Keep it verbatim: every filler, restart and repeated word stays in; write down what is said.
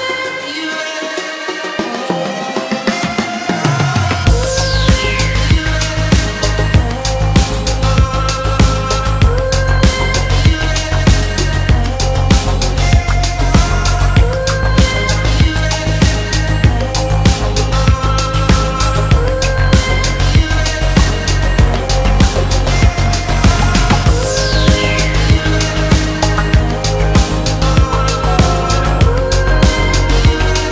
(no speech)